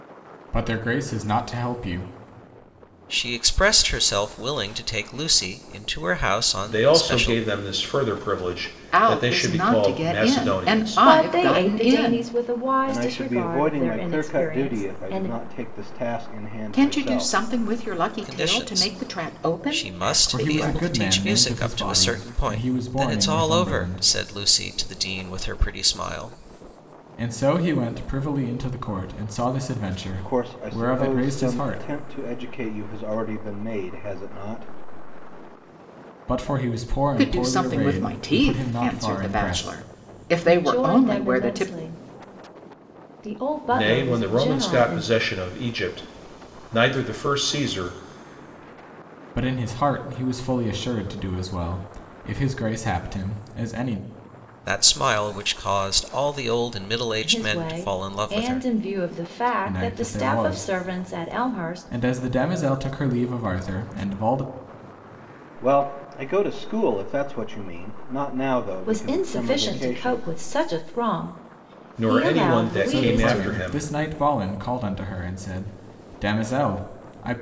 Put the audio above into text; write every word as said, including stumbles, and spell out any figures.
But their grace is not to help you. She expressed herself willing to take Lucy into her house on They also special... gave them this further privilege Al that they should be called Macedonians. In, and I've they gotten the Danes with a wise and I should be avoiding my clear-cut duty if I do not take this task in hand. Can't you do something with your lucky tail to make the trap open? She must be able to teach music up to a certain point. Then it's all over, said Lucy to the dean with her pretty smile. And so he went privily into the court, and saw this adventure, of course, I whereof it raised his heart. Attempt to educate you has already been made, has it not? But for he was poor and poorly arrayed, could do something with my teeth, answered the bachelor, if they were only where the tip... The old Nay, when the Romans got possession of Egypt, neither the first Caesar... But in his heart he was fully assured to do as well, if his grace happed him, as any... That smile which caused all the old and middle-aged men to fall in love with her. And in view of the fact that the staff of servants at Elmhurst... And as the demoiselle took her leave of Arthur, and Vald... Well, I go to school, if that's what you mean. Not now, though. Was insufficient to cope with such a throng. Nor anyone that came after him. This night Balin called unto her, and said, Damoiselle,